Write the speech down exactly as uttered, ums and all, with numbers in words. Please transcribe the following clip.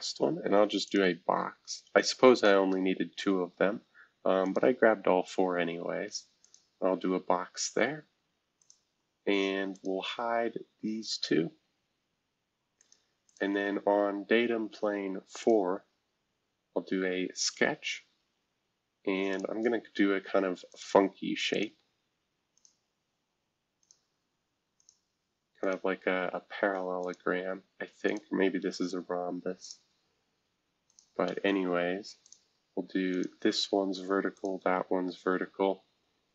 next one, and I'll just do a box. I suppose I only needed two of them, um, but I grabbed all four anyways. I'll do a box there, and we'll hide these two. And then on datum plane four, I'll do a sketch, and I'm going to do a kind of funky shape, kind of like a, a parallelogram, I think. Maybe this is a rhombus. But anyways, we'll do this one's vertical, that one's vertical,